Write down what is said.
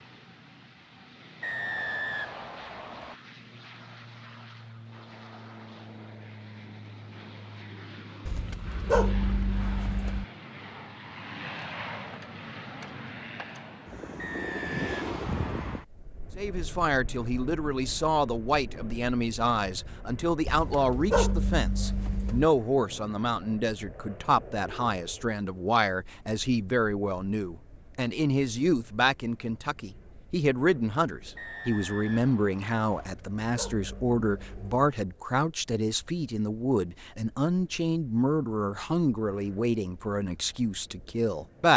Save his fire till he literally saw the white of the enemy's eyes, until the outlaw reached the fence. No horse on the mountain desert could top that high a strand of wire, as he very well knew. And in his youth, back in Kentucky, he had ridden hunters. He was remembering how, at the master's order, Bart had crouched at his feet in the wood, an unchained murderer hungrily waiting for an excuse to kill.